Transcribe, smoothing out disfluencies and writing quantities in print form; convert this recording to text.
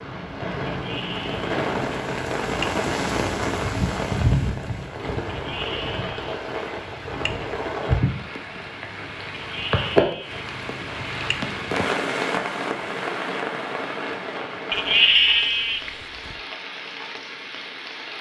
(no speech)